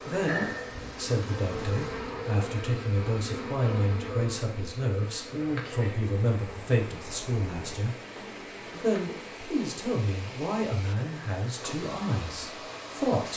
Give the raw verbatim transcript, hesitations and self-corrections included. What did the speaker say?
"Then," said the doctor, after taking a dose of quinine to brace up his nerves, for he remembered the fate of the schoolmaster, "then please tell me why a man has two eyes." "Thought!"